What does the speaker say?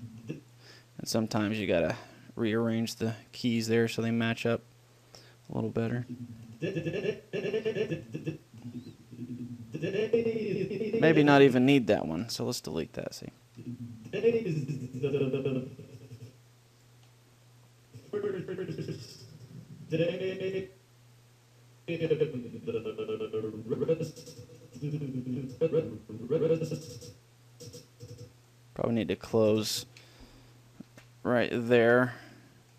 And sometimes you gotta rearrange the keys there so they match up a little better. Maybe not even need that one, so let's delete that, see. Probably need to close right there